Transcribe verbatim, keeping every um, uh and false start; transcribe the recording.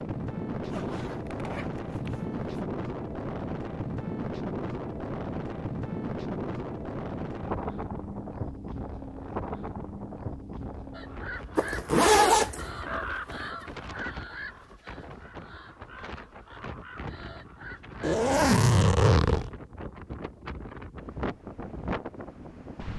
(no speech)